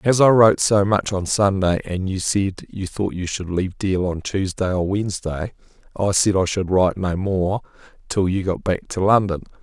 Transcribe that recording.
As I wrote so much on Sunday and you said you thought you should leave Deal on Tuesday or Wednesday, I said I should write no more till you got back to London.